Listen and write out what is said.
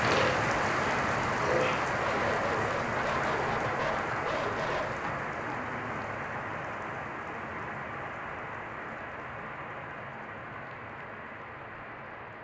(no speech)